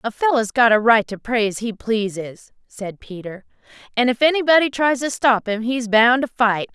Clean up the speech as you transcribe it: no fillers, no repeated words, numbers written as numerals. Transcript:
"A fellow's got a right to pray as he pleases," said Peter, "and if anybody tries to stop him, he's bound to fight.